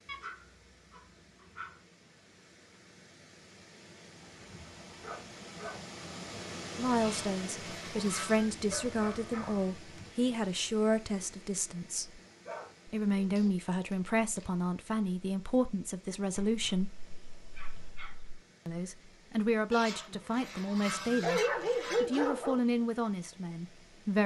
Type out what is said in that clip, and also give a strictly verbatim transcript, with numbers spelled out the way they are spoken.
Milestones, but his friend disregarded them all. He had a sure test of distance. It remained only for her to impress upon Aunt Fanny the importance of this resolution. And we are obliged to fight them almost daily. But you have fallen in with honest men.